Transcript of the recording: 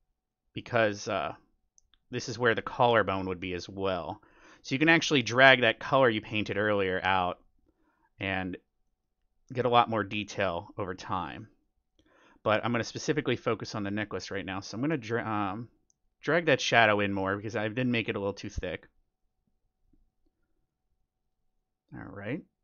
because this is where the collarbone would be as well. So you can actually drag that color you painted earlier out and get a lot more detail over time. But I'm going to specifically focus on the necklace right now. So I'm going to drag that shadow in more because I didn't make it a little too thick. All right.